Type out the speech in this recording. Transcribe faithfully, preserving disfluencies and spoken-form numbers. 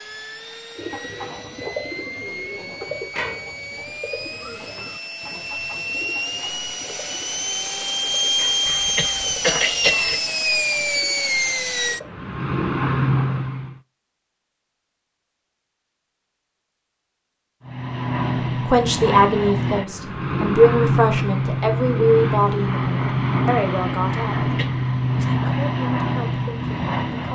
Quench the agony of thirst, and bring refreshment to every weary body in the world. Very well got up, yet I could not help thinking, because